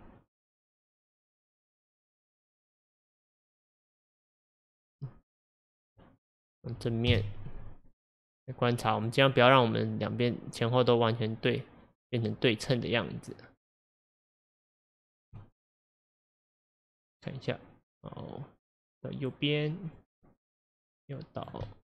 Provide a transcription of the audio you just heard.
正面来观察，我们尽量不要让我们两边前后都完全对，变成对称的样子。看一下，哦，到右边，又到